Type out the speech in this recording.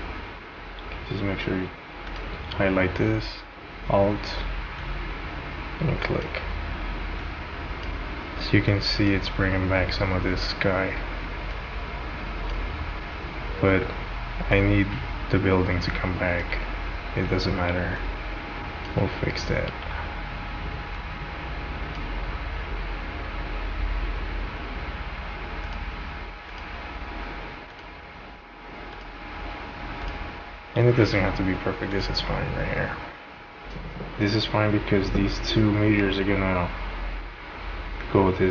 Just make sure you highlight this, Alt, and click. So you can see it's bringing back some of this sky. But I need the building to come back. It doesn't matter. We'll fix that. And it doesn't have to be perfect. This is fine right here. This is fine because these two meteors are gonna go this